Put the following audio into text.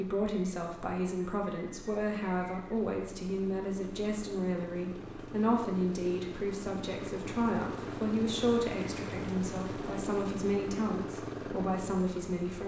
brought himself by his improvidence were, however, always to him matters of jest and raillery, and often, indeed, proved subjects of triumph, for he was sure to extricate himself by some of his many talents, or by some of his many friends.